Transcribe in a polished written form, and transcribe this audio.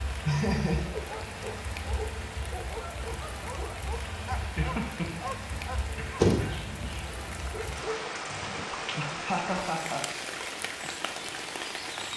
(no speech)